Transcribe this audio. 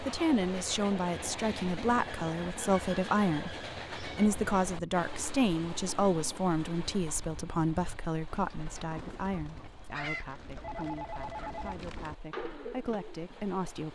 The tannin is shown by its striking a black color with sulfate of iron, and is the cause of the dark stain which is always formed when tea is spilt upon buff-colored cottons dyed with iron. Allopathic, homeopathic, hydropathic, eclectic, and osteopathic.